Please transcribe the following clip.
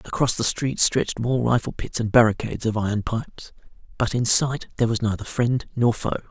Across the street stretched more rifle pits and barricades of iron pipes. But in sight there was neither friend nor foe.